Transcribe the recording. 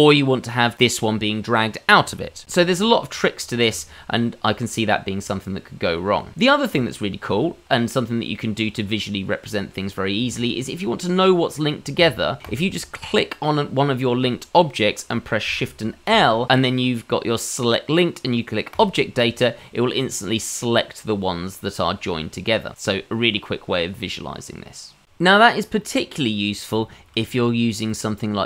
or you want to have this one being dragged out of it. So there's a lot of tricks to this, and I can see that being something that could go wrong. The other thing that's really cool, and something that you can do to visually represent things very easily, is if you want to know what's linked together, if you just click on one of your linked objects and press Shift and L, and then you've got your select linked and you click object data, it will instantly select the ones that are joined together. So a really quick way of visualizing this. Now that is particularly useful if you're using something like